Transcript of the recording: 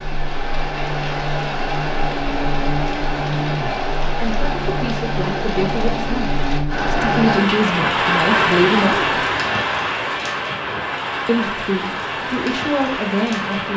And cut off a piece of black potato with his knife, sticking it into his mouth, knife bleeding out. In 3. To issue out again after